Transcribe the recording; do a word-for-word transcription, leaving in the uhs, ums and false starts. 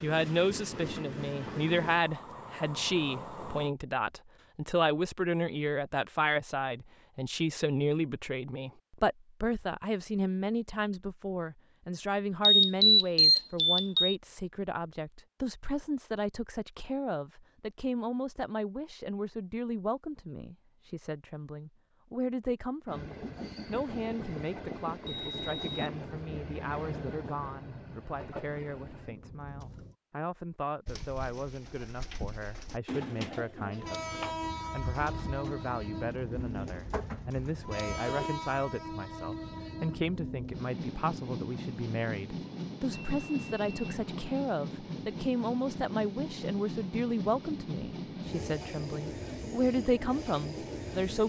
You had no suspicion of me, neither had had she, pointing to Dot, until I whispered in her ear at that fireside, and she so nearly betrayed me. But, Bertha, I have seen him many times before, and striving hard in many ways for one great sacred object. Those presents that I took such care of, that came almost at my wish and were so dearly welcome to me, she said, trembling. Where did they come from? No hand can make the clock which will strike again for me the hours that are gone, replied the carrier with a faint smile. I often thought that though I wasn't good enough for her, I should make her a kind husband, and perhaps know her value better than another, and in this way I reconciled it to myself, and came to think it might be possible that we should be married. Those presents that I took such care of, that came almost at my wish and were so dearly welcome to me, she said, trembling. Where did they come from? They're so